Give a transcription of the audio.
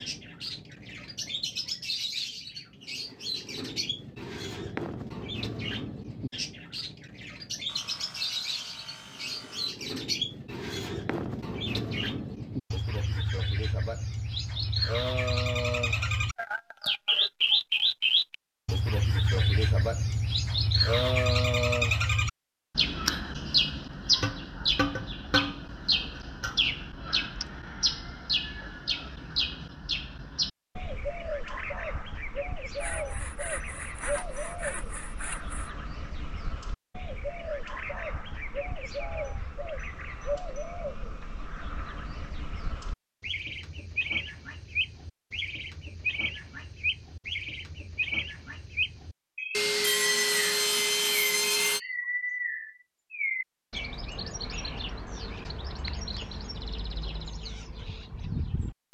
(no speech)